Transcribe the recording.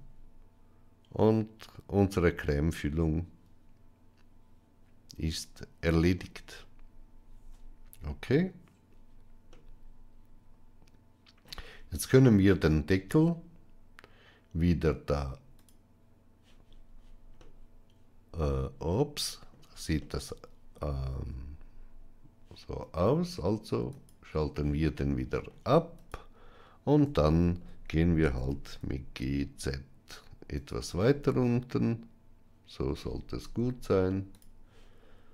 Und unsere Cremefüllung ist erledigt. Okay. Jetzt können wir den Deckel wieder da, sieht das so aus, also schalten wir den wieder ab und dann gehen wir halt mit GZ etwas weiter unten, so sollte es gut sein.